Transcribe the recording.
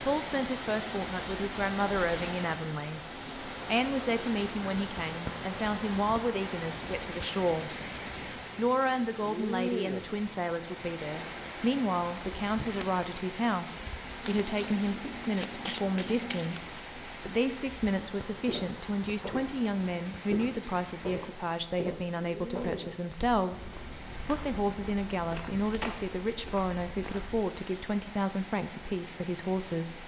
Paul spent his first fortnight with his grandmother Irving in Avonlea. Anne was there to meet him when he came, and found him wild with eagerness to get to the shore. Nora and the Golden Lady and the twin sailors would be there. Meanwhile, the Count had arrived at his house. It had taken him 6 minutes to perform the distance, but these 6 minutes were sufficient to induce 20 young men who knew the price of the equipage they had been unable to purchase themselves, put their horses in a gallop in order to see the rich foreigner who could afford to give 20,000 francs apiece for his horses.